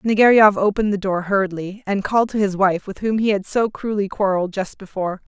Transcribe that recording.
Negaryov opened the door hurriedly and called to his wife with whom he had so cruelly quarreled just before.